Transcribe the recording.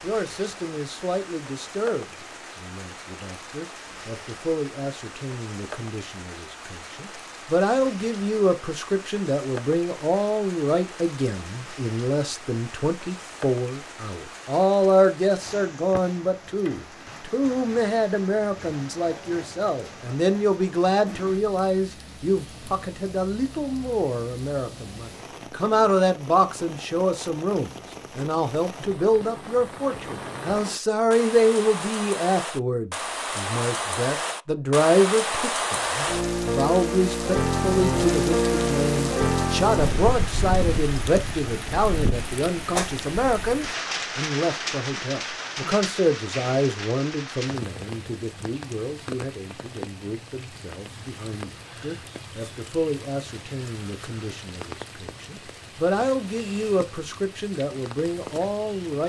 Your system is slightly disturbed, announced the doctor, after fully ascertaining the condition of his patient. But I'll give you a prescription that will bring all right again in less than 24 hours. All our guests are gone but 2. 2 mad Americans like yourself. And then you'll be glad to realize you've pocketed a little more American money. Come out of that box and show us some rooms, and I'll help to build up your fortune. How sorry they will be afterwards. Mark Beck, the driver, took them, bowed respectfully to the wicked man, shot a broadside of invective Italian at the unconscious American, and left the hotel. The concierge's eyes wandered from the man to the 3 girls who had entered and grouped themselves behind the doctor after fully ascertaining the condition of his patient. But I'll give you a prescription that will bring all right